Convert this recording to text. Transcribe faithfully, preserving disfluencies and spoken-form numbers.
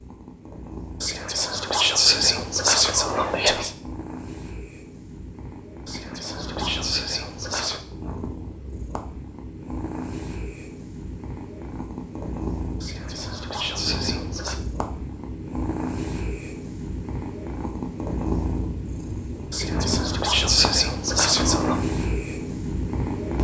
Susie, Susie,